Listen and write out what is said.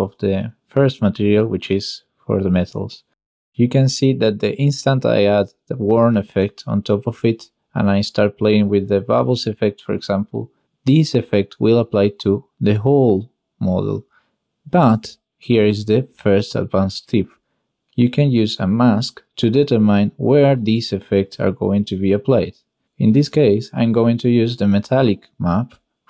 of the first material, which is for the metals. You can see that the instant I add the worn effect on top of it and I start playing with the bubbles effect, for example, this effect will apply to the whole model. But here is the first advanced tip. You can use a mask to determine where these effects are going to be applied. In this case, I'm going to use the metallic map,